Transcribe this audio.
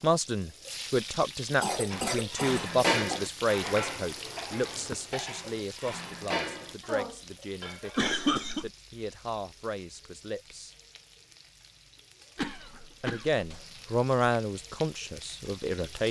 Marston, who had tucked his napkin between two of the buttons of his frayed waistcoat, looked suspiciously across the glass at the dregs of the gin and bitters that he had half raised to his lips. And again, Romoran was conscious of irritation.